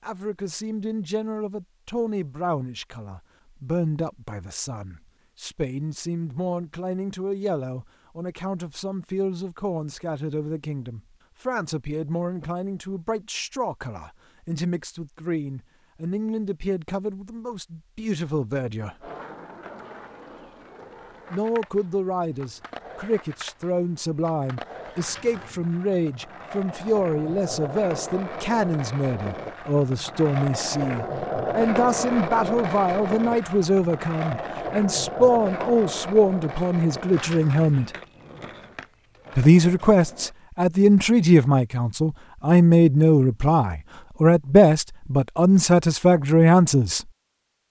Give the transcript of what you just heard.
Africa seemed in general of a tawny brownish colour, burned up by the sun. Spain seemed more inclining to a yellow, on account of some fields of corn scattered over the kingdom. France appeared more inclining to a bright straw colour, intermixed with green, and England appeared covered with the most beautiful verdure. Nor could the riders, crickets throned sublime, escape from rage, from fury less averse than cannons murder o'er the stormy sea. And thus in battle vile the knight was overcome, and spawn all swarmed upon his glittering helmet. To these requests, at the entreaty of my council, I made no reply, or at best but unsatisfactory answers.